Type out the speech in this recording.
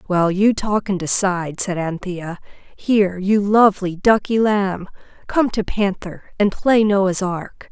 "Well, you talk and decide," said Anthea. "Here, you lovely ducky lamb, come to Panther and play Noah's Ark."